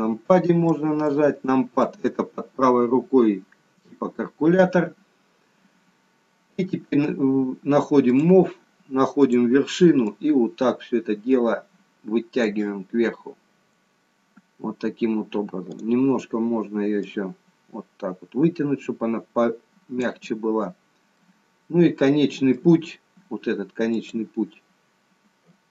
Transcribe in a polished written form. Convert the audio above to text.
На нампаде можно нажать. Нампад — это под правой рукой типа калькулятор. И теперь находим мов, находим вершину и вот так все это дело вытягиваем кверху. Вот таким вот образом. Немножко можно ее еще вот так вот вытянуть, чтобы она помягче была. Ну и конечный путь, вот этот конечный путь,